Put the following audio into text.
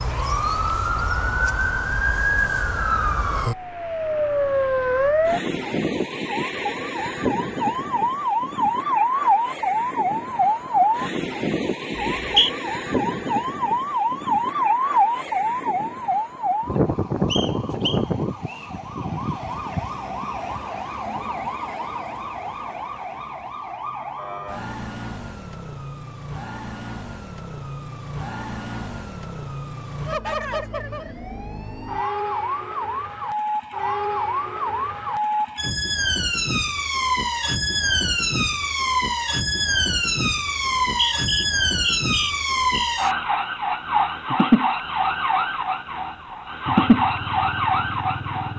(no speech)